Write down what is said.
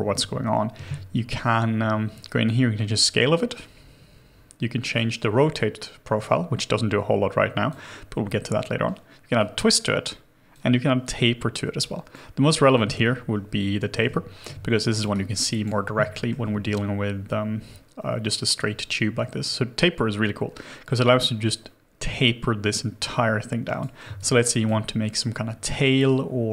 what's going on. You can go in here, you can just scale of it. You can change the rotate profile, which doesn't do a whole lot right now, but we'll get to that later on. You can add a twist to it, and you can add taper to it as well. The most relevant here would be the taper, because this is one you can see more directly when we're dealing with just a straight tube like this. So taper is really cool, because it allows you to just taper this entire thing down. So let's say you want to make some kind of tail or